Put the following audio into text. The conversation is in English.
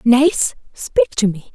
Nice, speak to me.